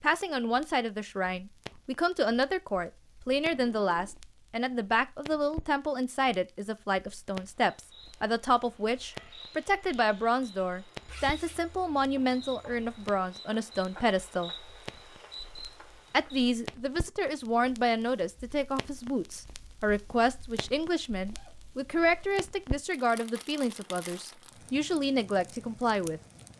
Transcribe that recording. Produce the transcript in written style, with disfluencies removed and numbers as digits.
Passing on one side of the shrine, we come to another court, plainer than the last, and at the back of the little temple inside it is a flight of stone steps, at the top of which, protected by a bronze door, stands a simple monumental urn of bronze on a stone pedestal. At these, the visitor is warned by a notice to take off his boots, a request which Englishmen, with characteristic disregard of the feelings of others, usually neglect to comply with.